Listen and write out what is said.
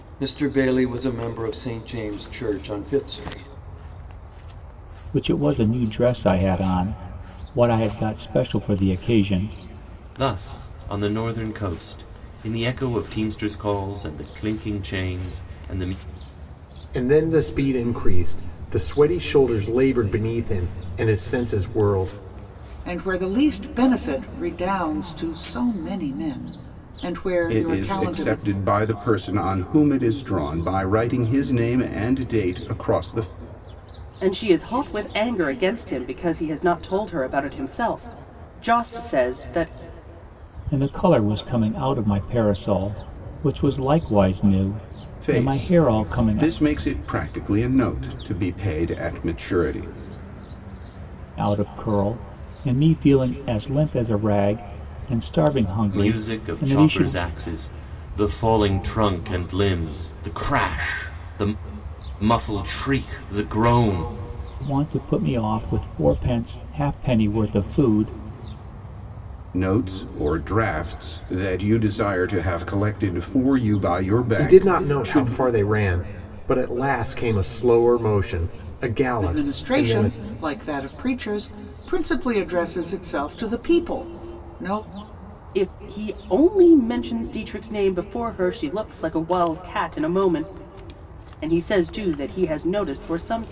Mr. Bailey was a member of St. James Church on 5th Street. Which it was a new dress I had on, one I had got special for the occasion. Thus, on the northern coast, in the echo of teamsters' calls and the clinking chains and the... And then the speed increased. The sweaty shoulders labored beneath him, and his senses whirled. And where the least benefit redounds to so many men, and where it is accepted by the person on whom it is drawn by writing his name and date across the... And she is hot with anger against him because he has not told her about it himself. Jost says that... And the color was coming out of my parasol, which was likewise new, face, and my hair all coming up. This makes it practically a note to be paid at maturity. Out of curl, and me feeling as limp as a rag, and starving hungry. Music of choppers' axes, the falling trunk and limbs, the crash, the muffled shriek, the groan. Want to put me off with 4 halfpenny worth of food. Notes or drafts that you desire to have collected for you by your bank. He did not know how far they ran, but at last came a slower motion, a gallop. Administration, like that of preachers, principally addresses itself to the people. No. If he only mentions Dietrich's name before her, she looks like a wild cat in a moment. And he says, too, that he has noticed for some